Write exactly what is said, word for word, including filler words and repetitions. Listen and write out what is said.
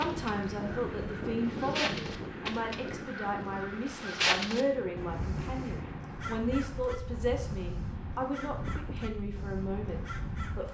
Sometimes I thought that the fiend followed me and might expedite my remissness by murdering my companion. When these thoughts possessed me, I would not quit Henry for a moment, but